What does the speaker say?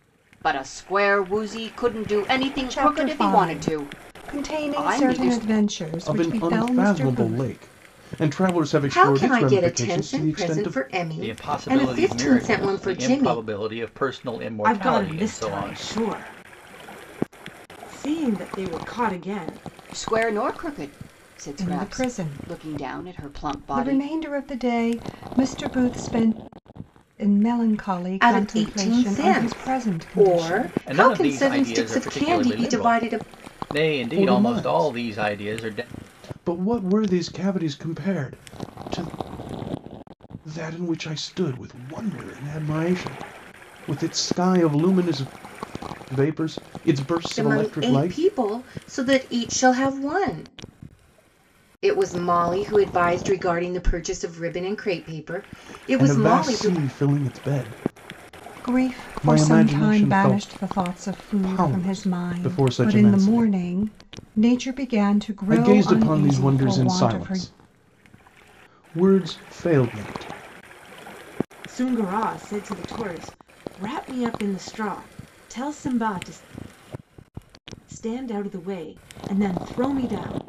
But a square woozy couldn't do anything crooked if he wanted to. Containing certain adventures of an unfathomable lake. And travelers have explored its ramifications to the extent of... for Emmy, the impossibility and a 15-cent one for Jimmy. The improbability of personal immortality and so on. Sure. Seeing that they were caught again. Square nor crooked, said Scraps, in the prison, looking down at her plump body. The remainder of the day, Mr. Booth spent in melancholy contemplation on his present condition. Or, how can 7 sticks of candy be divided up? Nay, indeed, almost all these ideas are... But what were these cavities compared to that in which I stood with wonder and admiration, with its sky of luminous vapors, its bursts of electric light? 8 people, so that each shall have one. It was Molly who advised regarding the purchase of ribbon and crepe paper. It was Molly who... filling its bed. Grief for some time banished the thoughts of food from his mind, but in the morning, nature began to grow uneasy. I gazed upon these wonders in silence. Words failed me. Sungara said to the tortoise, "Wrap me up in the straw. Tell Simba to stand out of the way, and then throw me down.